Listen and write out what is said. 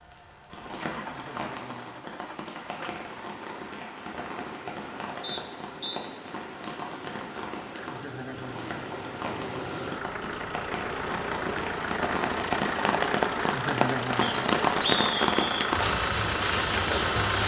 (no speech)